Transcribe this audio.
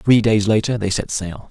3 days later, they set sail.